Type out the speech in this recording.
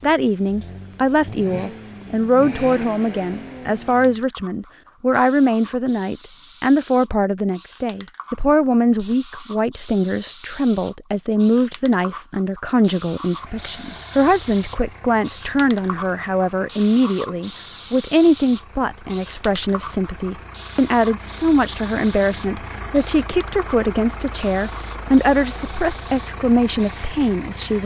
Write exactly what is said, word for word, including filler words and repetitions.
That evening I left Ewell, and rode toward home again, as far as Richmond, where I remained for the night and the forepart of the next day. The poor woman's weak white fingers trembled as they moved the knife under conjugal inspection. Her husband's quick glance turned on her, however, immediately, with anything but an expression of sympathy, and added so much to her embarrassment that she kicked her foot against a chair and uttered a suppressed exclamation of pain as she